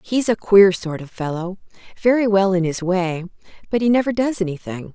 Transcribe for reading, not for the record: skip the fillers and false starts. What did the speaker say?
He's a queer sort of fellow, very well in his way, but he never does anything.